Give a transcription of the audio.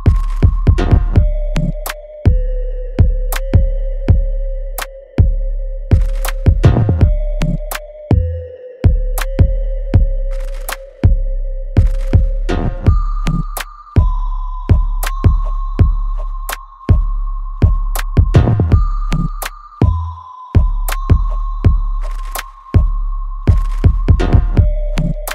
(no speech)